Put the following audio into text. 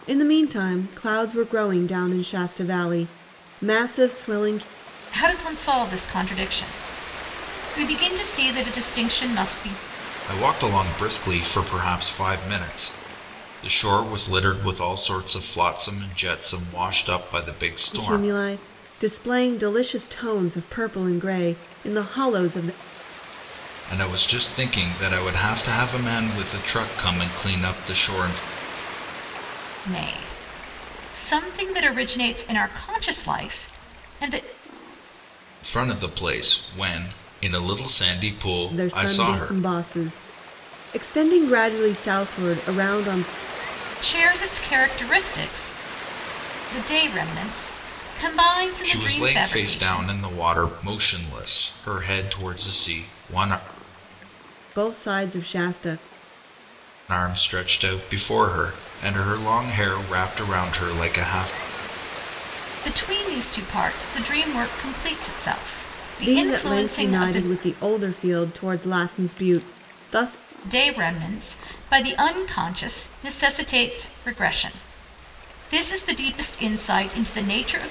In the meantime, clouds were growing down in Shasta Valley. Massive, swelling... How does one solve this contradiction? We begin to see that a distinction must be... I walked along briskly for perhaps 5 minutes. The shore was littered with all sorts of flotsam and jetsam washed up by the big storm. Cumuli, displaying delicious tones of purple and gray in the hollows of the... And I was just thinking that I would have to have a man with a truck come and clean up the shore and... Nay, something that originates in our conscious life, and that... In front of the place, when, in a little sandy pool, I saw her. Bosses, extending gradually southward around on... shares its characteristics. The day remnants combines in the dream fabrication. She was laying face down in the water, motionless, her head towards the sea, one arm... Both sides of Shasta. An arm stretched out before her, and her long hair wrapped around her like a half... Between these two parts, the dream work completes itself. The influencing united with the older field towards Lassen's Butte, thus... Day remnants, by the unconscious, necessitates regression. This is the deepest insight into the nature of